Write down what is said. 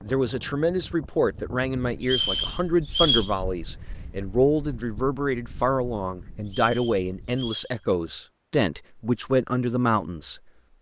There was a tremendous report that rang in my ears like 100 thunder volleys, and rolled and reverberated far along, and died away in endless echoes. Dent, which went under the mountains.